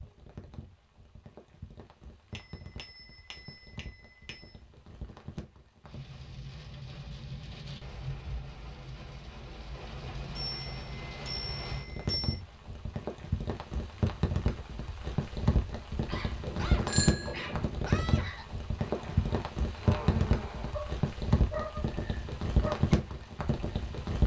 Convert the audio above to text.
(no speech)